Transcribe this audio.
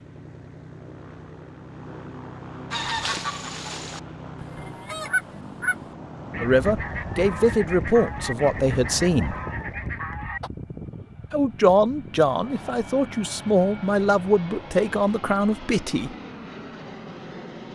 The river gave vivid reports of what they had seen. "Oh, John, John, if I thought you small, my love would but take on the crown of pity."